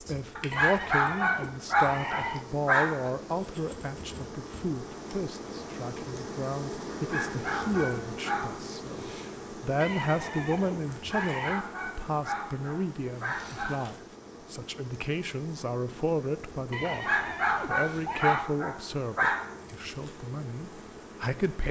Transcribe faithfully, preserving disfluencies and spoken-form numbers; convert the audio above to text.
If evoking in the start of a ball or outer edge of the foot, first striking the ground, it is the heel which does so. Then has the woman in general passed the meridian of life. Such indications are afforded by the watch. For every careful observer, you showed the money. I can pay